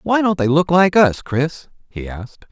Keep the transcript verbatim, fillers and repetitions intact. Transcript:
"Why don't they look like us, Chris?" he asked.